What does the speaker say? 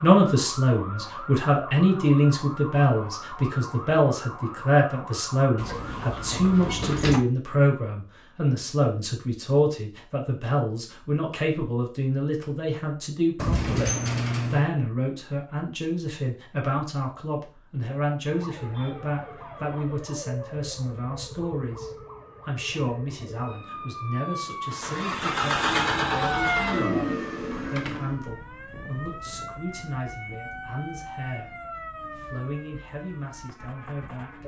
None of the Sloanes would have any dealings with the Bells because the Bells had declared that the Sloanes had too much to do in the programme, and the Sloanes had retorted that the Bells were not capable of doing the little they had to do properly. Diana wrote her Aunt Josephine about our club, and her Aunt Josephine wrote back that we were to send her some of our stories. I'm sure Mrs. Allen was never such a silly, protective little girl in her life. Her candle, and looked scrutinisingly at Anne's hair, flowing in heavy masses down her back.